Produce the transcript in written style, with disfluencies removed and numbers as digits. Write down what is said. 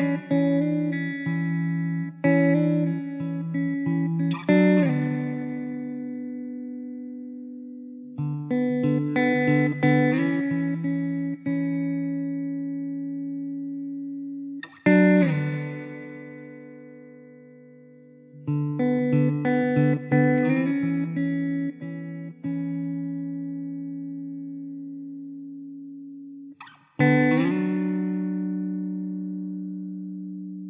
(no speech)